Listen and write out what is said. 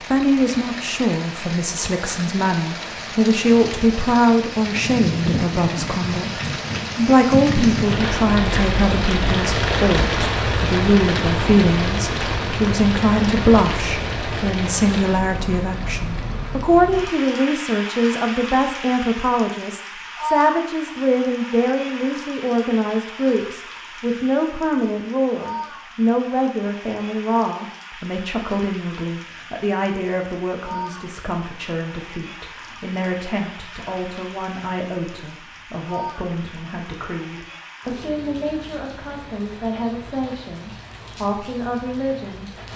Fanny was not sure, from Mrs. Slickson's manner, whether she ought to be proud or ashamed of her brother's conduct, and like all people who try and take other people's "ought" for the rule of their feelings, she was inclined to blush for any singularity of action. According to the researches of the best anthropologists, savages live in very loosely organized groups, with no permanent ruler, no regular family law. And they chuckled inwardly at the idea of the workmen's discomfiture and defeat in their attempt to alter one iota of what Thornton had decreed. Assume the nature of customs that have a sanction, often of religion,